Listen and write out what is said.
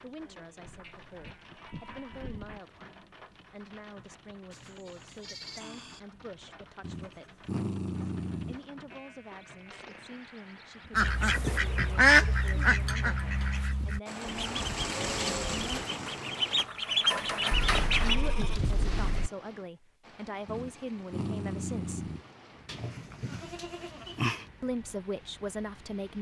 The winter, as I said before, had been a very mild one, and now the spring was towards so that bank and bush were touched with it. In the intervals of absence, it seemed to him that she could and then I knew it was because he thought me so ugly, and I have always hidden when he came ever since. A glimpse of which was enough to make